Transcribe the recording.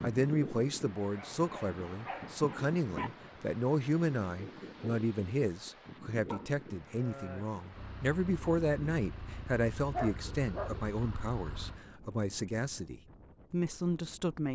I then replaced the board so cleverly, so cunningly, that no human eye, not even his, could have detected anything wrong. Never before that night had I felt the extent of my own powers, of my sagacity. Misunderstood me.